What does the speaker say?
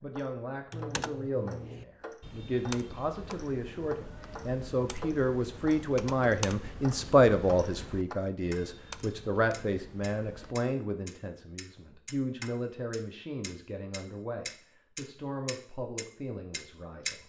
But young Lackman was a real millionaire, McGivney positively assured him, and so Peter was free to admire him in spite of all his freak ideas, which the rat-faced man explained with intense amusement. A huge military machine was getting underway. The storm of public feeling was rising.